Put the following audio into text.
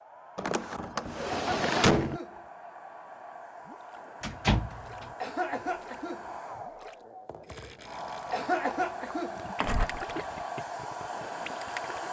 (no speech)